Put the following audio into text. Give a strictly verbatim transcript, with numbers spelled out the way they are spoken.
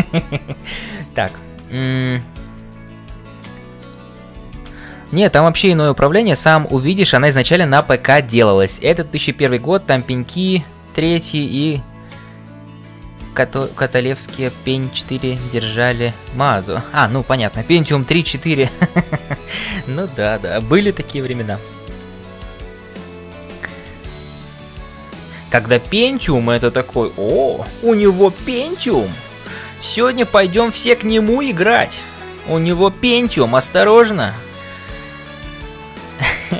Так. Нет, там вообще иное управление, сам увидишь, она изначально на ПК делалась. Это две тысячи первый год, там пеньки третий и Каталевские пень четыре держали Мазу. А, ну понятно, Pentium три четыре. Ну да, да, были такие времена. Когда Pentium это такой, о, у него Pentium. Сегодня пойдем все к нему играть. У него Pentium, осторожно.